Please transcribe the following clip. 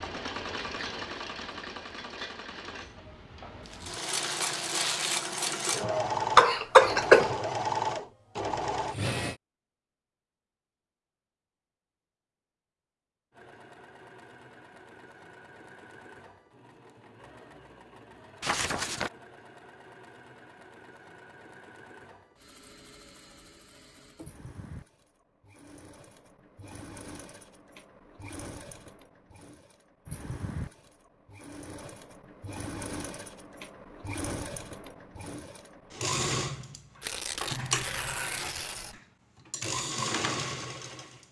(no speech)